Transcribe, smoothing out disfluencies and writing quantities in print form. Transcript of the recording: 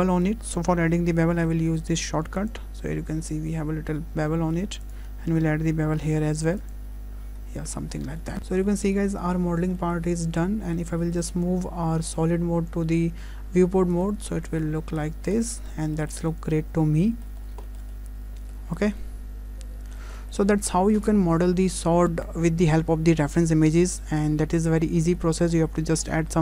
on it. So for adding the bevel I will use this shortcut. So here you can see we have a little bevel on it, and we'll add the bevel here as well. Yeah, something like that. So you can see guys, our modeling part is done, and if I will just move our solid mode to the viewport mode, so it will look like this, and that's look great to me. Okay, so that's how you can model the sword with the help of the reference images, and that is a very easy process. You have to just add some